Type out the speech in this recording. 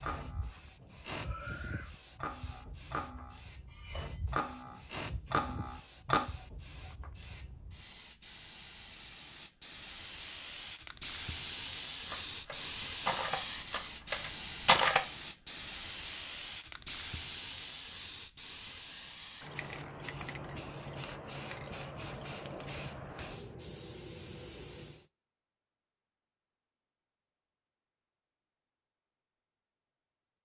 (no speech)